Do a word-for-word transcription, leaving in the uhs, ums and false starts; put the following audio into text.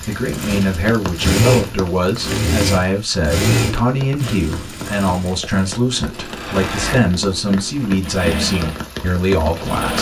The great mane of hair which enveloped her was, as I have said, tawny in hue, and almost translucent, like the stems of some seaweeds I have seen, nearly all glass.